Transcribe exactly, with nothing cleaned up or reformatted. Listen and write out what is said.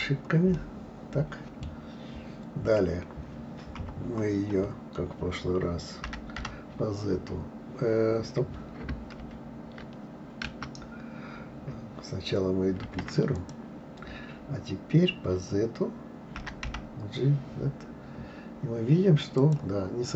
ошибками. Так. Далее мы ее, как в прошлый раз, по Z. Э, стоп. Сначала мы ее дуплицируем, а теперь по Z. G, Z. И мы видим, что да, не